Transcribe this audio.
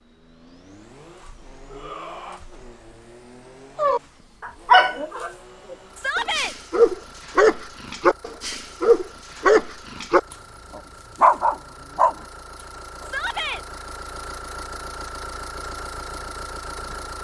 (no speech)